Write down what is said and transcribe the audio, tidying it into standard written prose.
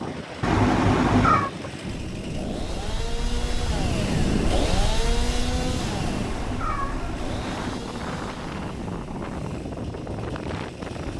(no speech)